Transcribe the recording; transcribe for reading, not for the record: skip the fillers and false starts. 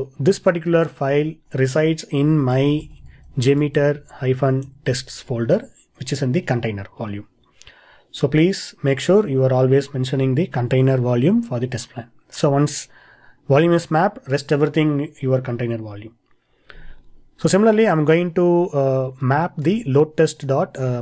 This particular file resides in my jmeter-tests folder, which is in the container volume. So please make sure you are always mentioning the container volume for the test plan. So once volume is mapped, rest everything your container volume. So similarly, I'm going to map the load test dot